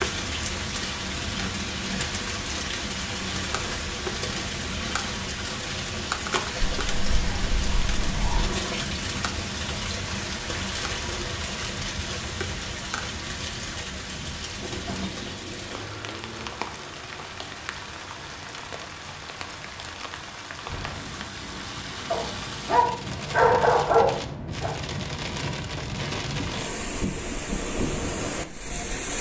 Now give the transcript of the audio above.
(no speech)